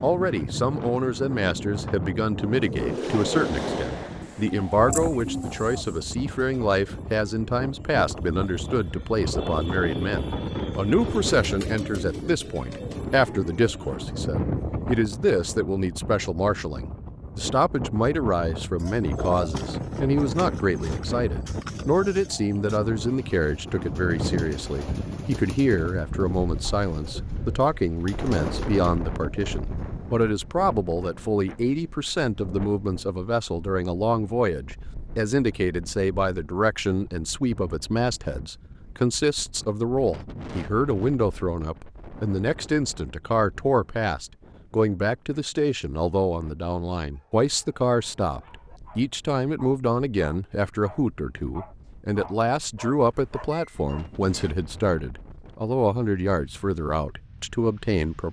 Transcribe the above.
Already, some owners and masters have begun to mitigate, to a certain extent, the embargo which the choice of a seafaring life has in times past been understood to place upon married men. "A new procession enters at this point, after the discourse," he said. "It is this that will need special marshalling. The stoppage might arise from many causes," and he was not greatly excited, nor did it seem that others in the carriage took it very seriously. He could hear, after a moment's silence, the talking recommence beyond the partition. But it is probable that fully 80% of the movements of a vessel during a long voyage, as indicated, say, by the direction and sweep of its mastheads, consists of the roll. He heard a window thrown up, and the next instant a car tore past, going back to the station, although on the down line. Twice the car stopped. Each time it moved on again after a hoot or two, and at last drew up at the platform whence it had started, although 100 yards further out, to obtain proper